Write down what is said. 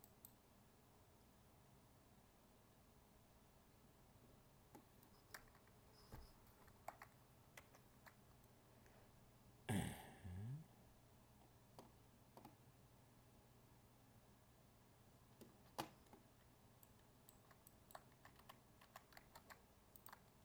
(no speech)